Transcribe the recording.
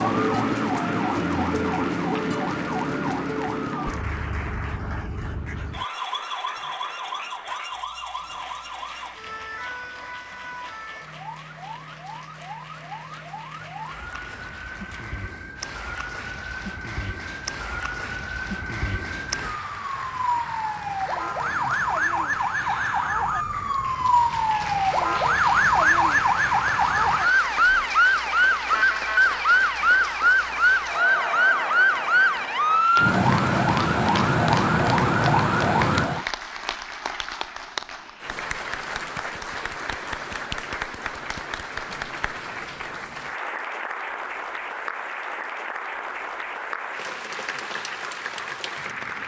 (no speech)